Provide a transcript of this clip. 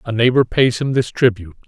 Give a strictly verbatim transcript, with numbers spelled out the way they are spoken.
A neighbor pays him this tribute.